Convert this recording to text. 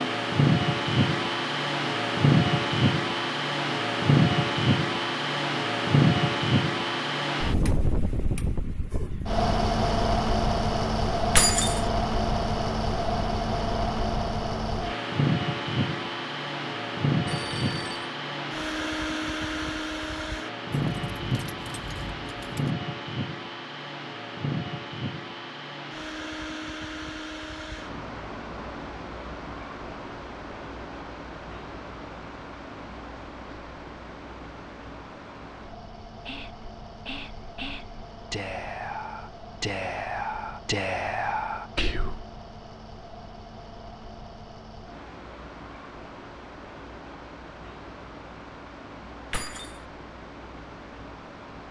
Dare Q.